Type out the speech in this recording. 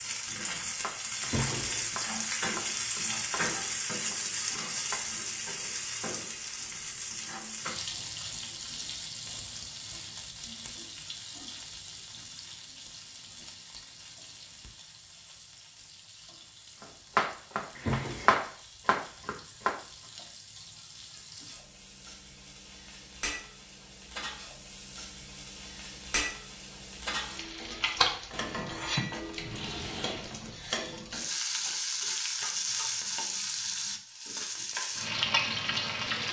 (no speech)